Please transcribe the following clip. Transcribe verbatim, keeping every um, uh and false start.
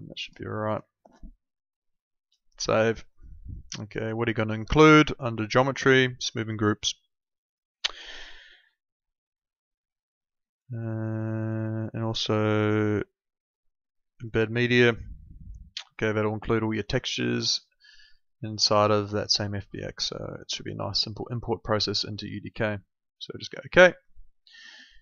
That should be alright. Save. Okay, what are you going to include under geometry? Smoothing groups. Uh, and also embed media. Okay, that'll include all your textures inside of that same F B X. So it should be a nice simple import process into U D K. So just go OK.